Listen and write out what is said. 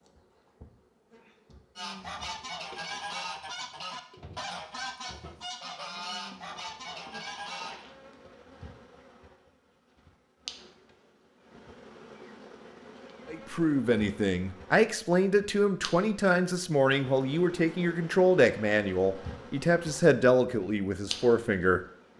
Prove anything. I explained it to him 20 times this morning while you were taking your control deck manual. He tapped his head delicately with his forefinger.